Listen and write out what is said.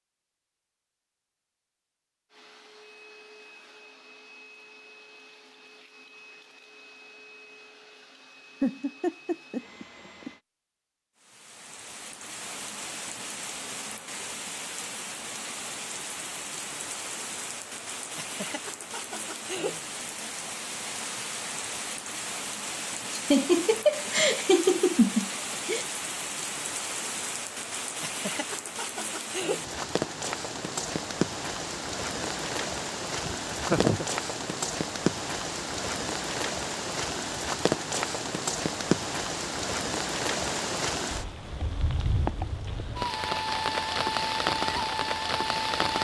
(no speech)